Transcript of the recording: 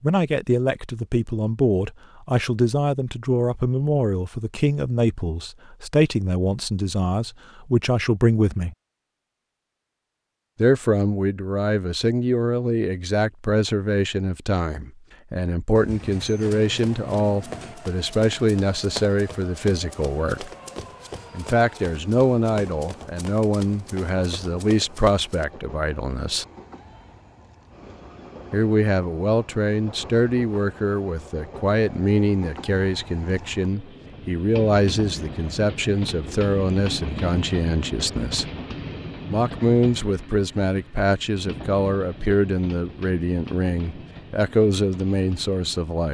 When I get the elect of the people on board, I shall desire them to draw up a memorial for the King of Naples, stating their wants and desires, which I shall bring with me. Therefrom we derive a singularly exact preservation of time, an important consideration to all, but especially necessary for the physical work. In fact, there is no one idle, and no one who has the least prospect of idleness. Here we have a well-trained, sturdy worker with a quiet meaning that carries conviction. He realizes the conceptions of thoroughness and conscientiousness. Mock moons with prismatic patches of color appeared in the radiant ring, echoes of the main source of light.